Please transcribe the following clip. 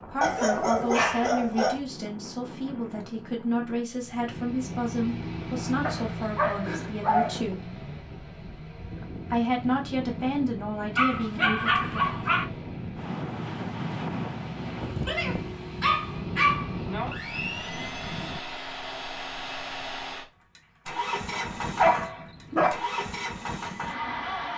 Parker, although sadly reduced and so feeble that he could not raise his head from his bosom, was not so far gone as the other two. I had not yet abandoned all idea of being able to drive. No.